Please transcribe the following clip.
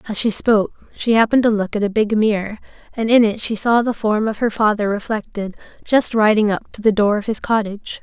As she spoke, she happened to look at a big mirror, and in it she saw the form of her father reflected, just riding up to the door of his cottage.